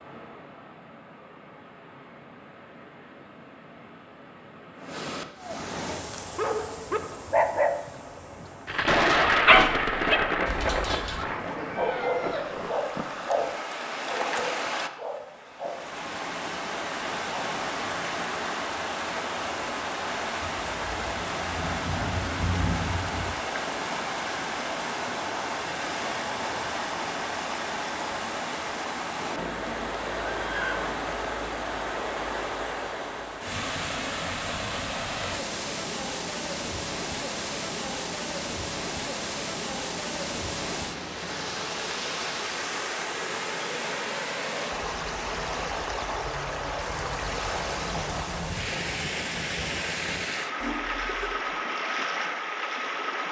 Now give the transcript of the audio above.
(no speech)